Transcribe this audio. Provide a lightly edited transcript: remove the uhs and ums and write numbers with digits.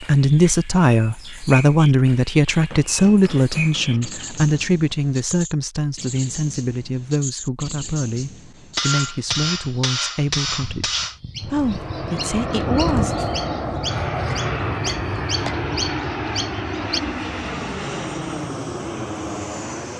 and in this attire, rather wondering that he attracted so little attention, and attributing the circumstance to the insensibility of those who got up early, he made his way towards Abel Cottage. Oh, that's it, it was.